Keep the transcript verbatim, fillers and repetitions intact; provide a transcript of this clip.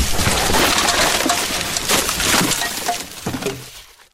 (no speech)